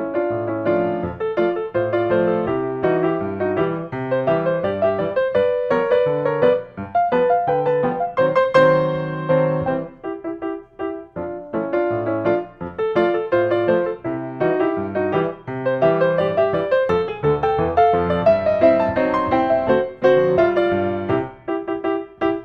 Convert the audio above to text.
(no speech)